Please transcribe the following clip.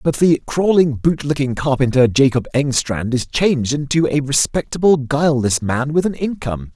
But the crawling, bootlicking carpenter Jacob Engstrand is changed into a respectable, guileless man with an income.